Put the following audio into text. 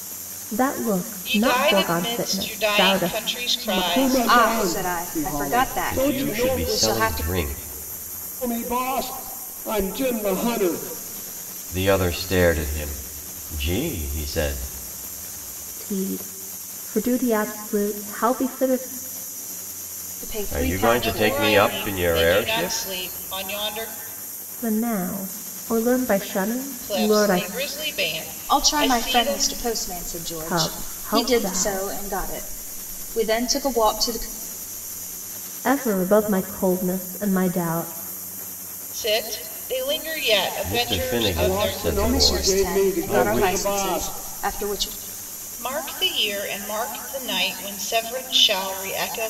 That look, not foregone fitness, bowed us. Ah, said I forgot that. You should be selling the ring. Call me, boss. I'm Jim the Hunter. The other stared at him. Gee, he said. Teed. For duty absolute, how befitteth. Are you going to take me up in your airship? On yonder. The now, or learn by shunning? Lord, I'll try my friend Mr. Postman, said George. He did so and got it. We then took a walk to the... Ever above my coldness and my doubt. Sit. They linger yet. Adventures of their commissioners got our licenses, after which... Mark the year and mark the night when Severance shall re-echo